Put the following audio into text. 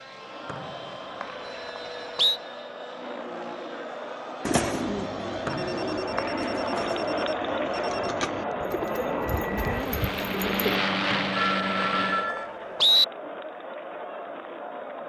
(no speech)